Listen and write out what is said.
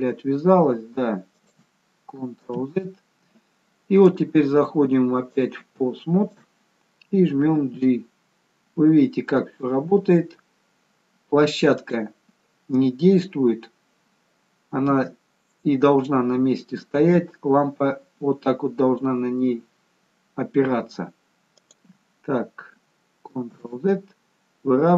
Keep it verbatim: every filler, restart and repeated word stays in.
Отвязалась, да. контрол зет. И вот теперь заходим опять в пос мод и жмем G. Вы видите, как все работает. Площадка не действует. Она и должна на месте стоять. Лампа вот так вот должна на ней опираться. Так, контрол зет. Выравниваем.